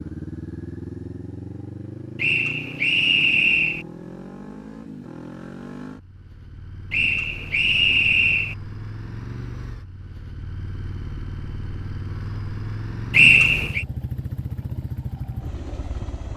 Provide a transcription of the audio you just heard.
(no speech)